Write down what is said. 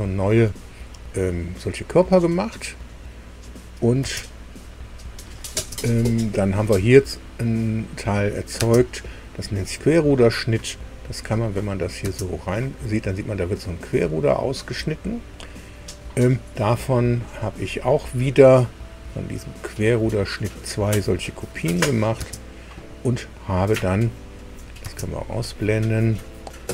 neue solche Körper gemacht. Und dann haben wir hier jetzt einen Teil erzeugt, das nennt sich Querruderschnitt. Das kann man, wenn man das hier so rein sieht, dann sieht man, da wird so ein Querruder ausgeschnitten. Davon habe ich auch wieder von diesem Querruderschnitt 2 solche Kopien gemacht und habe dann, das können wir auch ausblenden,